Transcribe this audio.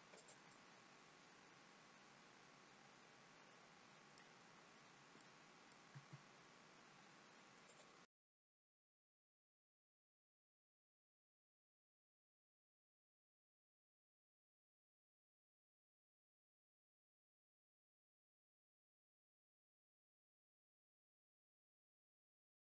(no speech)